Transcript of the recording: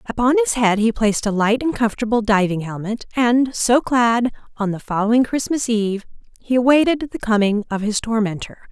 Upon his head he placed a light and comfortable diving helmet, and, so clad, on the following Christmas Eve, he awaited the coming of his tormentor.